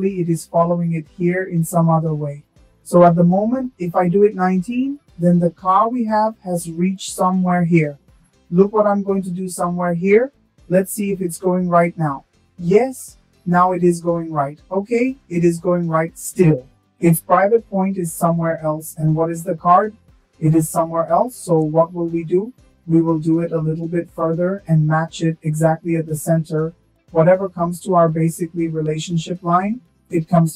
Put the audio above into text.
it is following it here in some other way. So at the moment, if I do it 19, then the car we have has reached somewhere here. Look what I'm going to do somewhere here. Let's see if it's going right now. Yes, now it is going right. Okay, it is going right still. Its private point is somewhere else. And what is the card? It is somewhere else. So what will we do? We will do it a little bit further and match it exactly at the center. Whatever comes to our basically relationship line, it comes